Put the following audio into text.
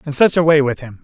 in such a way with him.